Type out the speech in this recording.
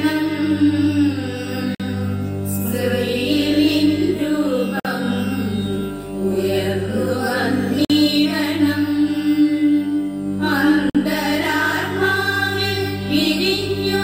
(no speech)